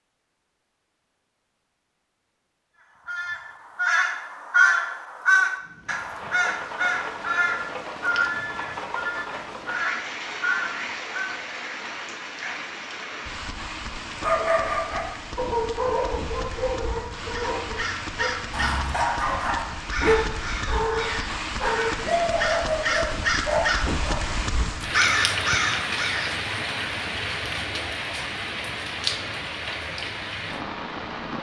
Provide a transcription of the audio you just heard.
(no speech)